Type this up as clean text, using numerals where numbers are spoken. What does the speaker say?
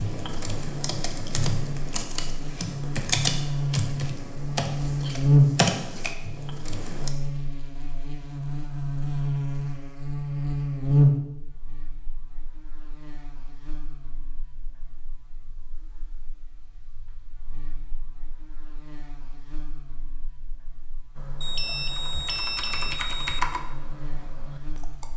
(no speech)